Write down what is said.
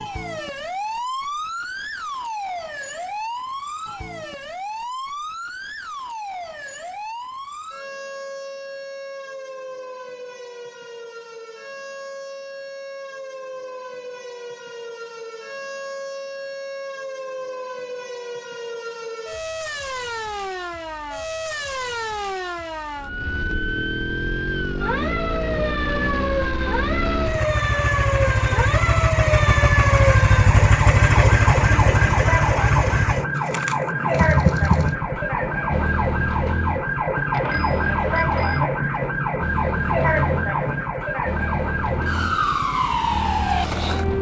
(no speech)